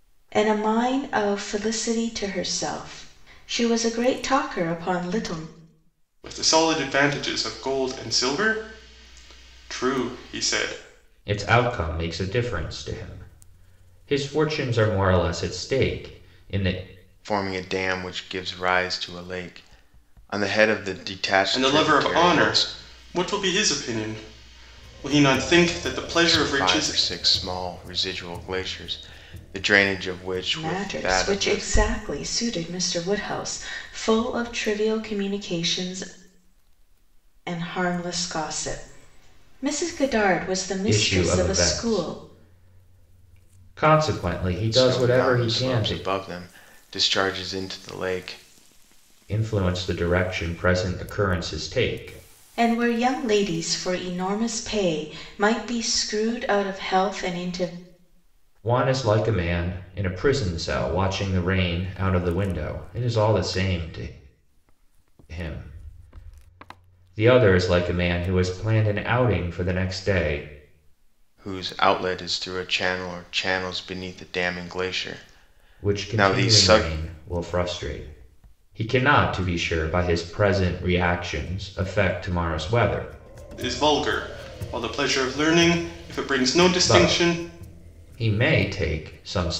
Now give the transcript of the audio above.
and a mind of felicity to herself. She was a great talker upon little. With the solid advantages of gold and silver? True, he said. Its outcome makes a difference to him. His fortunes are more or less at stake, in that forming a dam which gives rise to a lake. On the head of the detached and the lover of honor, what will be his opinion? Will he not think that the pleasure of riches 5 or 6 small residual glaciers, the drainage of which matters, which exactly suited Mr. Woodhouse, full of trivial communications and harmless gossip. Mrs. Goddard was the mistress of a school. Consequently, he does whatever he can to above them, discharges into the lake, influence the direction present occurrences take. And where young ladies for enormous pay might be screwed out of health and into... One is like a man in a prison cell watching the rain out of the window. It is all the same to him. The other is like a man who has planned an outing for the next day, whose outlet is through a channel or channels beneath a damming glacier, which continuing rain will frustrate. He cannot, to be sure, by his present reactions, affect tomorrow's weather. It is vulgar, while the pleasure of learning, if it brings no distinction... But he may take some